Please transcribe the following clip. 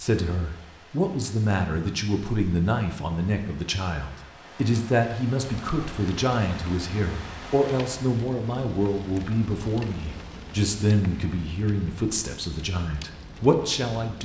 said to her, "What was the matter that you were putting the knife on the neck of the child?" "It is that he must be cooked for the giant who is here, or else no more of my world will be before me." Just then we could be hearing the footsteps of the giant. "What shall I do?"